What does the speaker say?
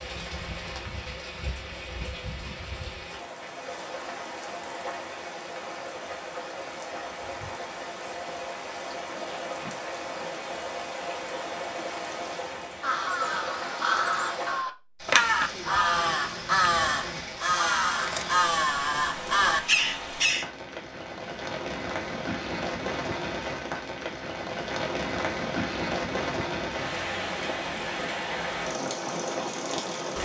(no speech)